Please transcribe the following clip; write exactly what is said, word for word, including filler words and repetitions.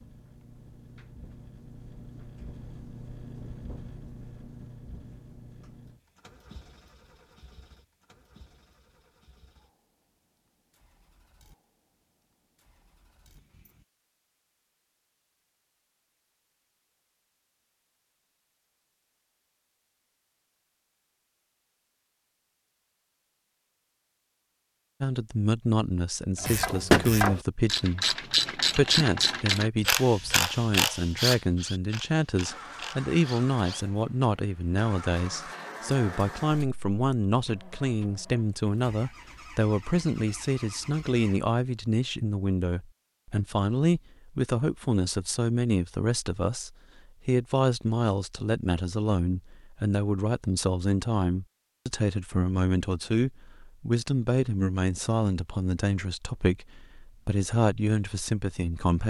Sounded the monotonous and ceaseless cooing of the pigeon. Perchance there may be dwarfs and giants and dragons and enchanters and evil knights and what not even nowadays. So by climbing from one knotted clinging stem to another, they were presently seated snugly in the ivied niche in the window. And finally, with the hopefulness of so many of the rest of us, he advised Miles to let matters alone, and they would right themselves in time. He hesitated for a moment or two. Wisdom bade him remain silent upon the dangerous topic, but his heart yearned for sympathy and compassion.